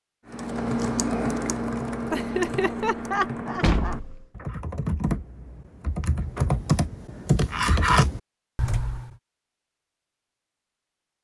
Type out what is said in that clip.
(no speech)